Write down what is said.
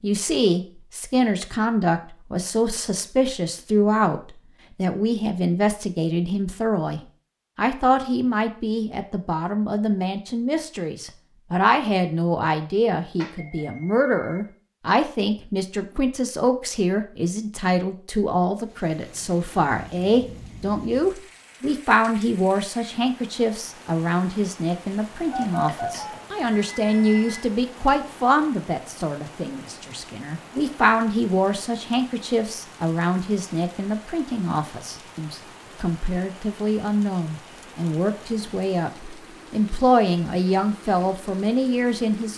You see, Skinner's conduct was so suspicious throughout that we have investigated him thoroughly. I thought he might be at the bottom of the mansion mysteries, but I had no idea he could be a murderer. I think Mr. Quintus Oakes here is entitled to all the credit so far, eh? Don't you? We found he wore such handkerchiefs around his neck in the printing office. I understand you used to be quite fond of that sort of thing, Mr. Skinner. We found he wore such handkerchiefs around his neck in the printing office. He was comparatively unknown and worked his way up, employing a young fellow for many years in his